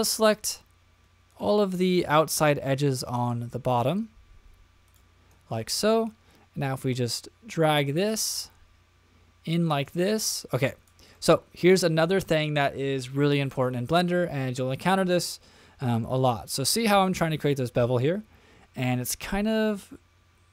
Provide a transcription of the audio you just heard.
select all of the outside edges on the bottom, like so. Now if we just drag this in like this, okay. So here's another thing that is really important in Blender, and you'll encounter this a lot. So see how I'm trying to create this bevel here, and it's kind of